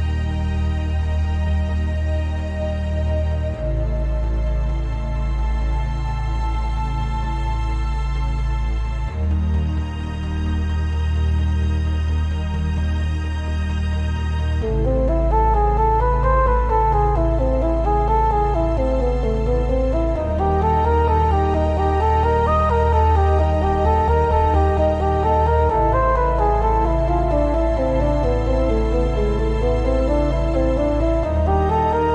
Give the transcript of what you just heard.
(no speech)